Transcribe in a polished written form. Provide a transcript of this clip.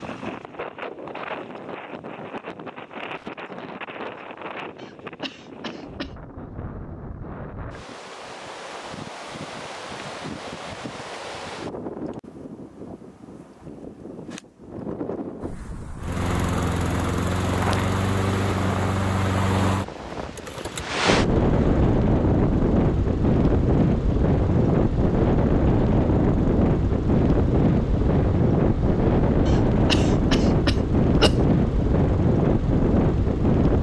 (no speech)